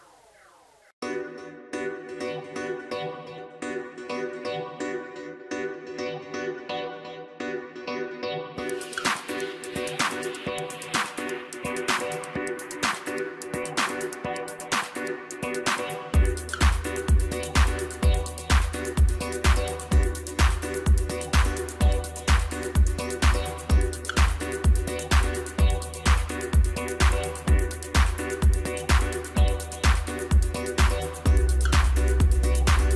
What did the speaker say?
(no speech)